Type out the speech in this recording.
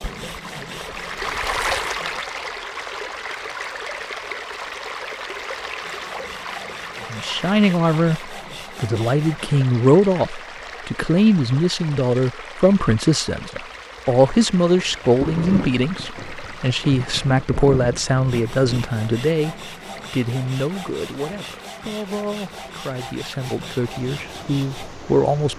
In shining armor, the delighted king rode off to claim his missing daughter from Princess Zenza. All his mother's scoldings and beatings, and she smacked the poor lad soundly 12 times a day, did him no good whatever. "Bravo!" cried the assembled courtiers, who were almost